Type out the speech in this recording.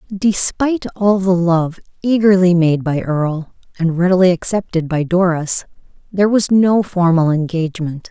Despite all the love eagerly made by Earl and readily accepted by Doris, there was no formal engagement.